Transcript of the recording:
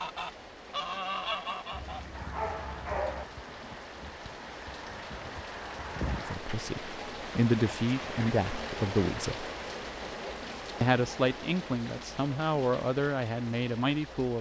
Pussy. In the defeat and death of the weasel. I had a slight inkling that somehow or other I had made a mighty fool